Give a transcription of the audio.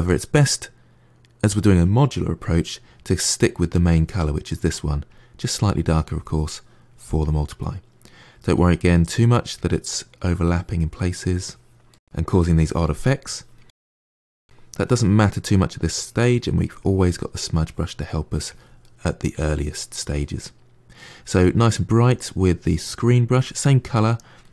However, it's best, as we're doing a modular approach, to stick with the main colour, which is this one, just slightly darker of course for the multiply. Don't worry again too much that it's overlapping in places and causing these odd effects. That doesn't matter too much at this stage, and we've always got the smudge brush to help us at the earliest stages. So nice and bright with the screen brush, same colour,